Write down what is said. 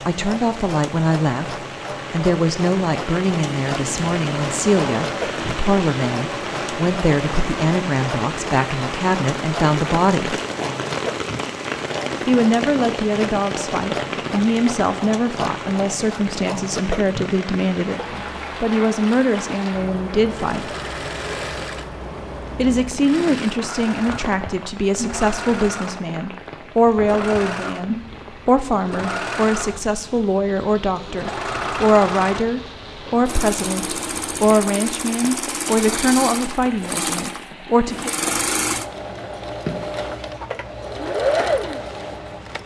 I turned off the light when I left, and there was no light burning in there this morning when Celia, the parlor maid, went there to put the anagram box back in the cabinet and found the body. He would never let the other dogs fight, and he himself never fought unless circumstances imperatively demanded it. But he was a murderous animal when he did fight. It is exceedingly interesting and attractive to be a successful businessman, or railroad man, or farmer, or a successful lawyer or doctor, or a writer, or a president, or a ranchman, or the colonel of a fighting regiment, or to